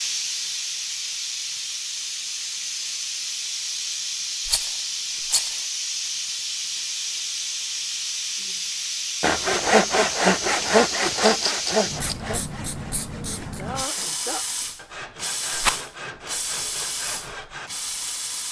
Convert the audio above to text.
(no speech)